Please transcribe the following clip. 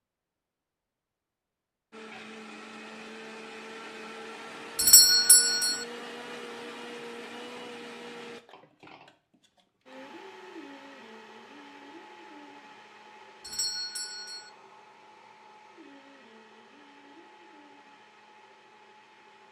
(no speech)